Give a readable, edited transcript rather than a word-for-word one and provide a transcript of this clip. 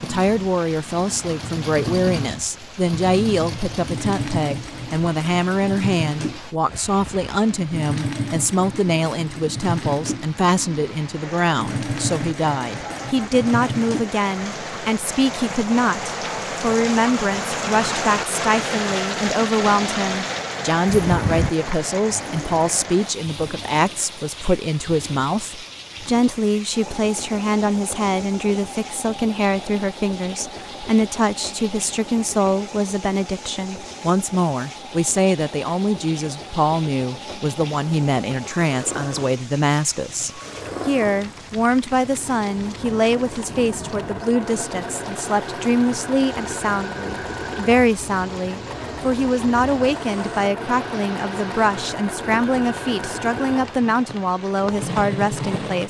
The tired warrior fell asleep from great weariness. Then Jael picked up a tent peg, and with a hammer in her hand, walked softly unto him, and smote the nail into his temples, and fastened it into the ground. So he died. He did not move again, and speak he could not, for remembrance rushed back stiflingly and overwhelmed him. John did not write the epistles, and Paul's speech in the book of Acts was put into his mouth. Gently she placed her hand on his head and drew the thick silken hair through her fingers, and the touch to his stricken soul was a benediction. Once more, we say that the only Jesus Paul knew was the one he met in a trance on his way to Damascus. Here, warmed by the sun, he lay with his face toward the blue distance and slept dreamlessly and soundly, very soundly, for he was not awakened by a crackling of the brush and scrambling of feet struggling up the mountain wall below his hard resting place.